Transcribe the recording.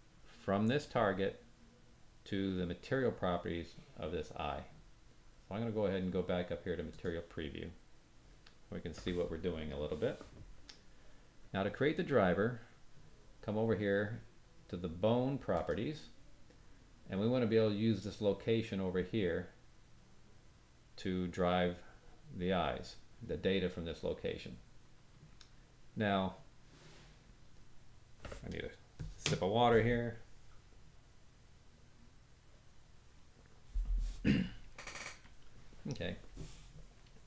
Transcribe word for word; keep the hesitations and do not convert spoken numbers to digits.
from this target to the material properties of this eye. So I'm going to go ahead and go back up here to Material Preview. We can see what we're doing a little bit. Now to create the driver, come over here to the bone properties, and we want to be able to use this location over here to drive the eyes, the data from this location. Now, I need a sip of water here. Okay,